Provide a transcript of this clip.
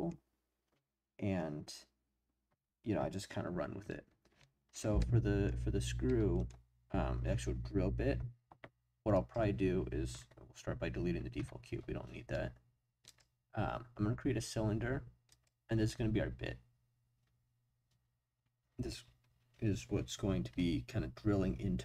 and you know, I just kind of run with it. So for the screw, the actual drill bit, what I'll probably do is we'll start by deleting the default cube. We don't need that. I'm going to create a cylinder, and this is going to be our bit. This is what's going to be kind of drilling into